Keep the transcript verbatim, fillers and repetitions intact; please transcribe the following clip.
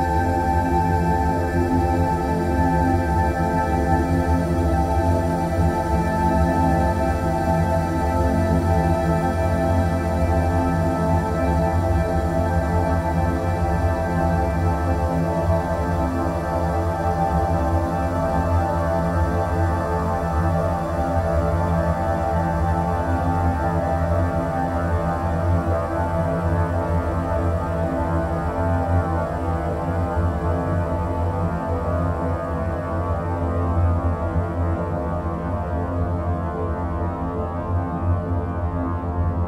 (no speech)